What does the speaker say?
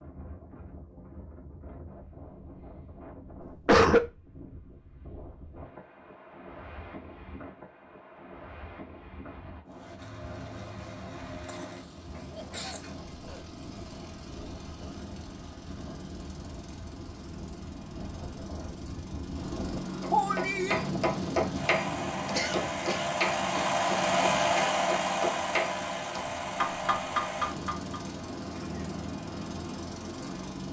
(no speech)